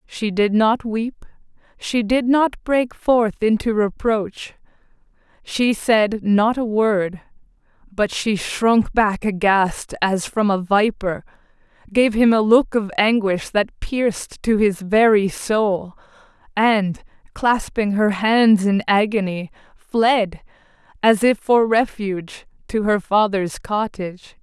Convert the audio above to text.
She did not weep. She did not break forth into reproach. She said not a word, but she shrunk back aghast as from a viper, gave him a look of anguish that pierced to his very soul, and, clasping her hands in agony, fled, as if for refuge, to her father's cottage.